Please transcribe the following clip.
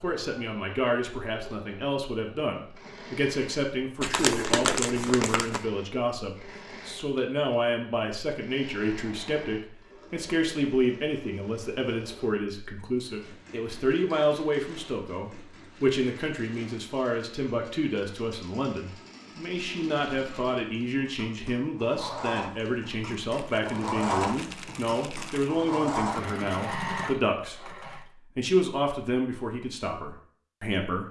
where it set me on my guard as perhaps nothing else would have done, against accepting for true all floating rumor and village gossip, so that now I am by second nature a true skeptic, and scarcely believe anything unless the evidence for it is conclusive. It was 30 miles away from Stokoe, which in the country means as far as Timbuktu does to us in London. May she not have thought it easier to change him thus than ever to change herself back into being a woman? No, there was only one thing for her now, the ducks. And she was off to them before he could stop her. Hamper.